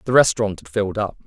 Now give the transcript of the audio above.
The restaurant had filled up.